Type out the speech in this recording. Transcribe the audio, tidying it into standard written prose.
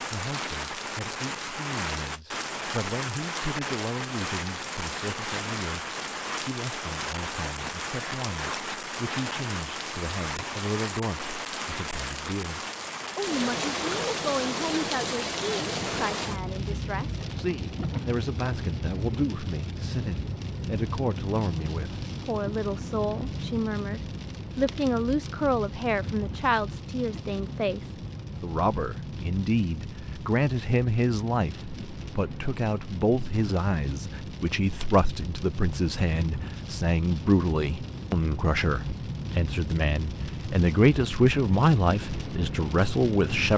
The husband had 18 heads, but when he put his 11 regions to the surface of the earth, he left them all 10, except one, which he changed to the head of a little dwarf with a matted beard. "Oh, you mustn't dream of going home without your tea," cried Anne in distress. "See, there is a basket that will do for me to sit in, and a cord to lower me with." "Poor little soul," she murmured, lifting a loose curl of hair from the child's tear-stained face. The robber, indeed, granted him his life, but took out both his eyes, which he thrust into the prince's hand, saying brutally, "Bone Crusher," answered the man, "and the greatest wish of my life is to wrestle with Shepherd